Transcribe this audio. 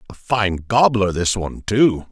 A fine gobbler, this one, too.